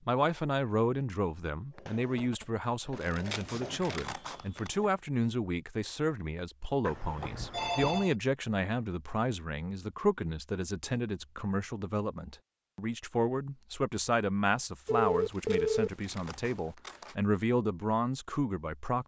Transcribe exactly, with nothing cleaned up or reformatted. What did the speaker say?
My wife and I rode and drove them, and they were used for household errands and for the children, and for two afternoons a week they served me as polo ponies. The only objection I have to the prize ring is the crookedness that has attended its commercial development. I reached forward, swept aside a mass of flowers which made a centerpiece on the table, and revealed a bronze cougar by Proctor.